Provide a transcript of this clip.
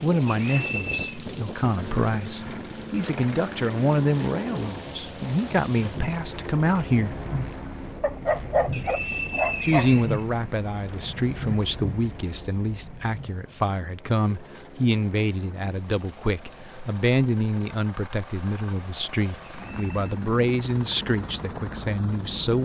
One of my nephews, O'Connor Price, he's a conductor on one of them railroads, and he got me a pass to come out here. Choosing with a rapid eye the street from which the weakest and least accurate fire had come, he invaded it at a double quick, abandoning the unprotected middle of the street by the brazen screech that Quicksand knew so